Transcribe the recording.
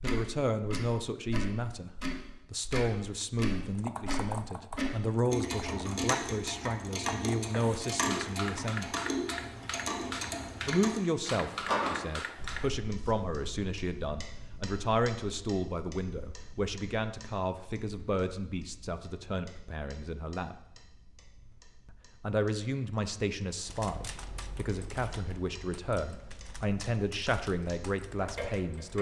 The return was no such easy matter. The stones were smooth and neatly cemented, and the rose bushes and blackberry stragglers could yield no assistance in reassembling. "Remove them yourself," she said, pushing them from her as soon as she had done, and retiring to a stool by the window, where she began to carve figures of birds and beasts out of the turnip parings in her lap. And I resumed my station as spy, because if Catherine had wished to return, I intended shattering their great glass panes through